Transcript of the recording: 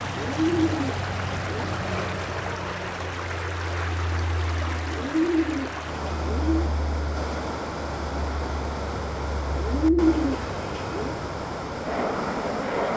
(no speech)